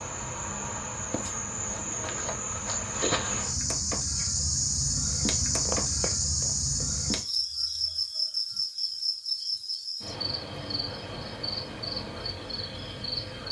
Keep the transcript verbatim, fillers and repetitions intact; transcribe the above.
(no speech)